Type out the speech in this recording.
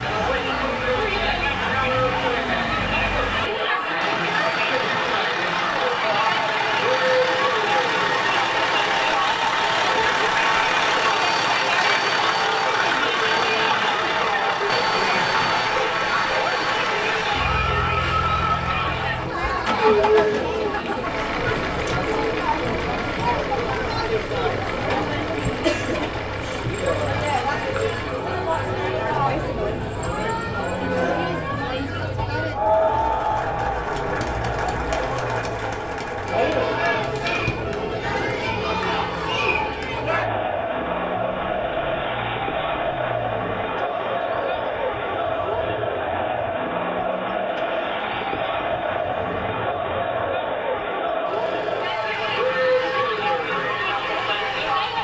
(no speech)